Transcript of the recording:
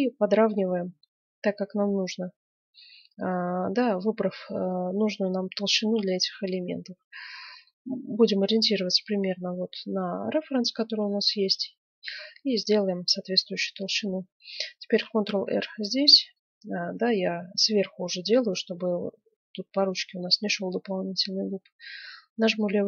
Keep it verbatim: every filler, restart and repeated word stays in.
и подравниваем так, как нам нужно. Да, выбрав нужную нам толщину для этих элементов. Будем ориентироваться примерно вот на референс, который у нас есть. И сделаем соответствующую толщину. Теперь контрол эр здесь. Да, я сверху уже делаю, чтобы тут по ручке у нас не шел дополнительный луп. Нажму левую